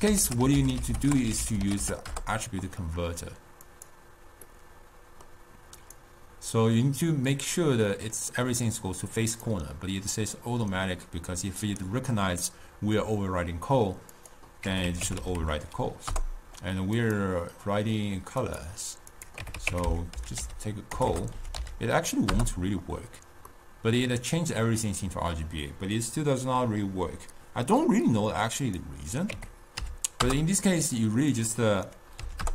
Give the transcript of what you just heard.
case, what you need to do is to use the attribute converter. So you need to make sure that everything goes to face corner, but it says automatic because if it recognizes we are overriding code, then it should override the codes. And we're writing colors, so just take a code. It actually won't really work, but it changes everything into RGBA, but it still does not really work. I don't really know actually the reason, but in this case you really just